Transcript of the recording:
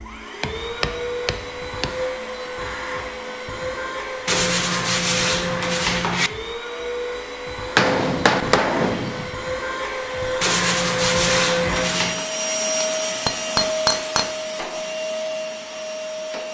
(no speech)